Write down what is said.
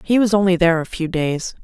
He was only there a few days.